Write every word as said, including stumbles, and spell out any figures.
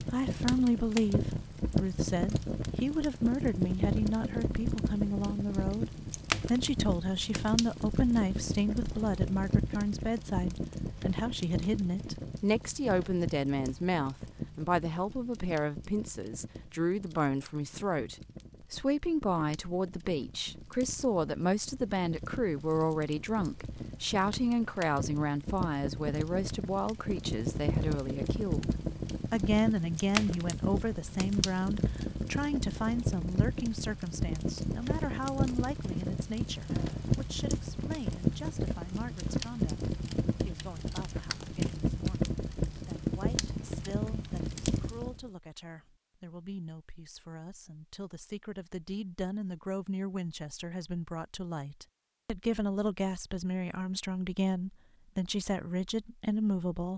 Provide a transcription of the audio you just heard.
I firmly believe, Ruth said, he would have murdered me had he not heard people coming along the road. Then she told how she found the open knife stained with blood at Margaret Carn's bedside, and how she had hidden it. Next he opened the dead man's mouth, and by the help of a pair of pincers, drew the bone from his throat. Sweeping by toward the beach, Chris saw that most of the bandit crew were already drunk, shouting and carousing round fires where they roasted wild creatures they had earlier killed. Again and again he went over the same ground, trying to find some lurking circumstance, no matter how unlikely in its nature, which should explain and justify Margaret's conduct. He was going about the house again this morning, then white and still that it was cruel to look at her. There will be no peace for us until the secret of the deed done in the grove near Winchester has been brought to light. She had given a little gasp as Mary Armstrong began. Then she sat rigid and immovable,